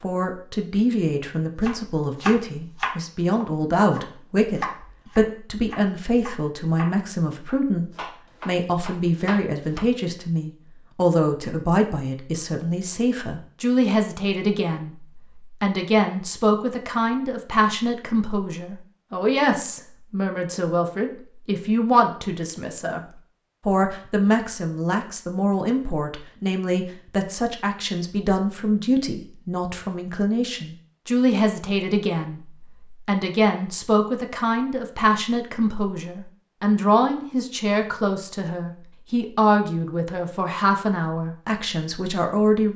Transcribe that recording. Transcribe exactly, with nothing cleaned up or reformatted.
For to deviate from the principle of duty is beyond all doubt wicked, but to be unfaithful to my maxim of prudence may often be very advantageous to me, although to abide by it is certainly safer." Julie hesitated again, and again spoke with a kind of passionate composure. "Oh yes," murmured Sir Wilfrid, "if you want to dismiss her." For the maxim lacks the moral import, namely, that such actions be done from duty, not from inclination. Julie hesitated again, and again spoke with a kind of passionate composure, and drawing his chair close to her, he argued with her for half an hour. Actions which are already